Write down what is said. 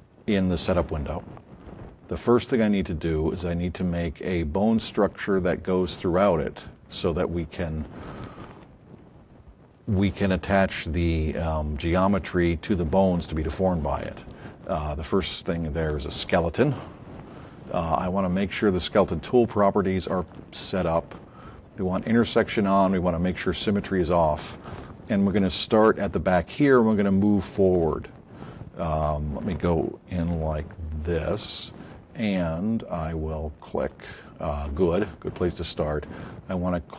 in the setup window. The first thing I need to do is I need to make a bone structure that goes throughout it so that we can attach the geometry to the bones to be deformed by it. The first thing there is a skeleton. I want to make sure the skeleton tool properties are set up. We want intersection on, we want to make sure symmetry is off. And we're going to start at the back here, and we're going to move forward. Let me go in like this, and I will click good place to start. I want to